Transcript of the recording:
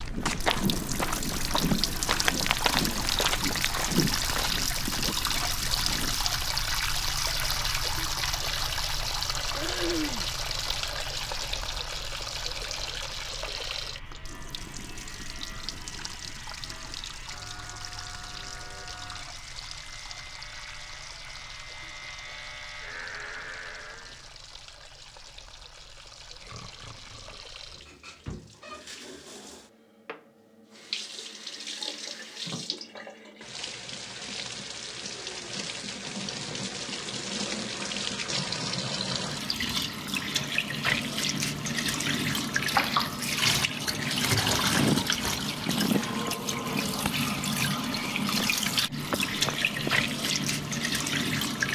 (no speech)